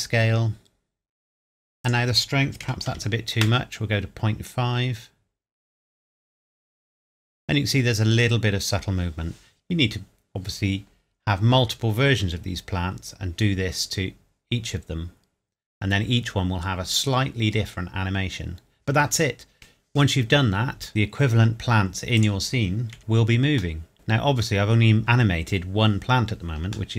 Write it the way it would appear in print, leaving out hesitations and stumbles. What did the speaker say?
scale. And now the strength, perhaps that's a bit too much. We'll go to 0.5. And you can see there's a little bit of subtle movement. You need to obviously have multiple versions of these plants and do this to each of them. And then each one will have a slightly different animation. But that's it. Once you've done that, the equivalent plants in your scene will be moving. Now obviously I've only animated one plant at the moment, which